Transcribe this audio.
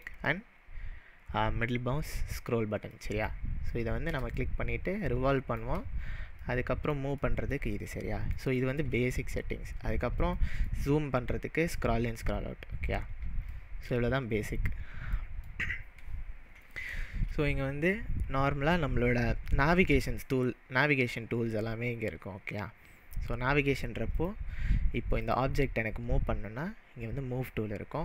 And middle mouse scroll button. சரியா? So இதை வந்து நம்ம கிளிக் பண்ணிவிட்டு ரிவால்வ் பண்ணுவோம். அதுக்கப்புறம் மூவ் பண்ணுறதுக்கு இது. சரியா? ஸோ இது வந்து பேசிக் செட்டிங்ஸ். அதுக்கப்புறம் ஜூம் பண்ணுறதுக்கு ஸ்க்ரால் இன் ஸ்க்ரால் அவுட். ஓகே, ஸோ இவ்வளோ தான் பேசிக். ஸோ இங்கே வந்து நார்மலாக நம்மளோட நேவிகேஷன் டூல்ஸ் எல்லாமே இங்கே இருக்கும். ஓகே, ஸோ நேவிகேஷன்றப்போ இப்போ இந்த ஆப்ஜெக்ட் எனக்கு மூவ் பண்ணணுன்னா இங்கே வந்து மூவ் டூல் இருக்கும்.